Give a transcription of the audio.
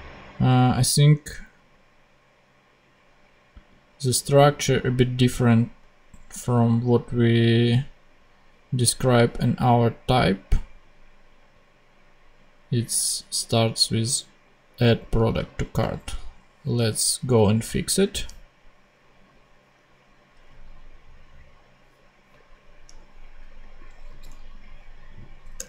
I think the structure a bit different from what we describe in our type. It starts with add product to cart. Let's go and fix it.